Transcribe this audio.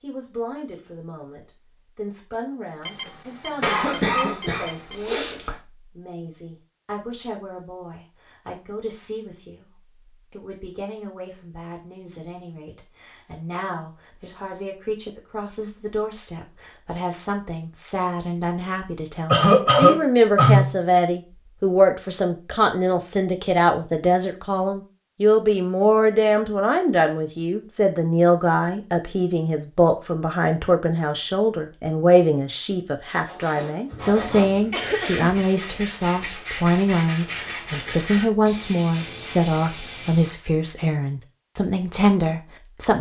He was blinded for the moment, then spun round and found himself face to face with Maisie. "I wish I were a boy. I'd go to sea with you. It would be getting away from bad news at any rate. And now there's hardly a creature that crosses the doorstep but has something sad and unhappy to tell me." Do you remember Cassavetti, who worked for some continental syndicate out with the desert column? "You'll be more damned when I'm done with you," said the Nilghai, upheaving his bulk from behind Torpenhow's shoulder and waving a sheaf of half-dry mango. So saying, he unlaced her soft, twining arms, and kissing her once more, set off on his fierce errand. Something tender, something